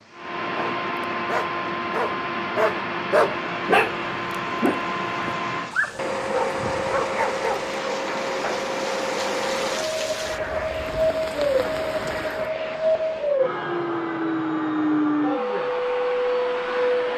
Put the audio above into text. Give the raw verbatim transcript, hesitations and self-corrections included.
(no speech)